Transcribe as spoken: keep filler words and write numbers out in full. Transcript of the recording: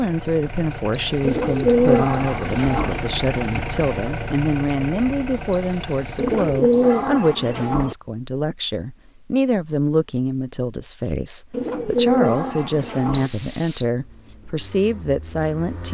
ran through the pinafore she was going to put on over the neck of the shuddering Matilda, and then ran nimbly before them towards the globe on which Edmund was going to lecture, neither of them looking in Matilda's face. But Charles, who just then happened to enter, perceived that silent